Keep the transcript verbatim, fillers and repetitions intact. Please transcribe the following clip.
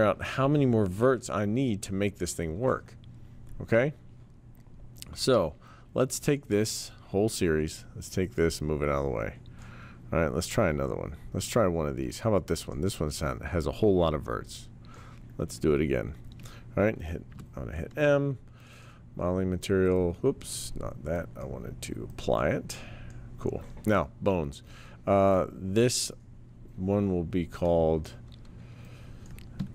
out how many more verts I need to make this thing work. Okay, so let's take this whole series, let's take this and move it out of the way. All right, let's try another one. Let's try one of these. How about this one? This one has a whole lot of verts. Let's do it again. All right, hit, I'm gonna hit M, modeling material. Oops, not that. I wanted to apply it. Cool. Now, bones. Uh, this one will be called